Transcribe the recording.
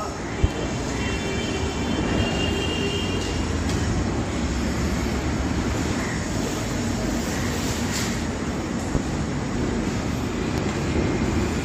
(no speech)